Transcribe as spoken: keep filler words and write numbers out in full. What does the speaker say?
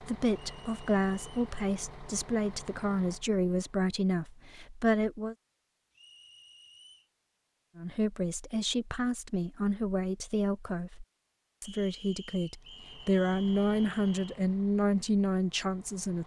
The bit of glass or paste displayed to the coroner's jury was bright enough, but it was on her breast as she passed me on her way to the alcove. He declared, "There are nine hundred ninety-nine chances in a